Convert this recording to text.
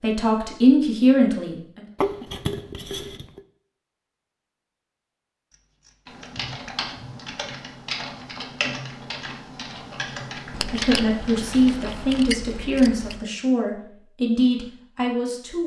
They talked incoherently. I could not perceive the faintest appearance of the shore. Indeed, I was too